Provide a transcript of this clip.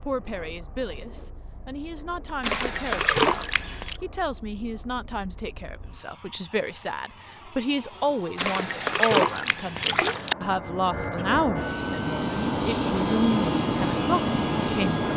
Poor Perry is bilious, and he has not time to take care of himself. He tells me he has not time to take care of himself, which is very sad, but he is always wanted all around the country. "I have lost an hour," said Norman. "It was only 10 o'clock when you came for